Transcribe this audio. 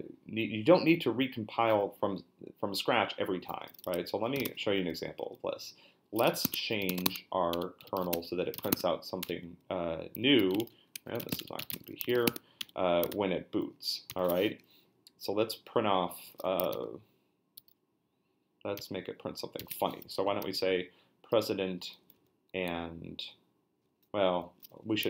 you don't need to recompile from scratch every time, right? So let me show you an example of this. Let's change our kernel so that it prints out something new. Right? This is not going to be here when it boots. All right. So let's print off. Let's make it print something funny. So why don't we say president and, well, we should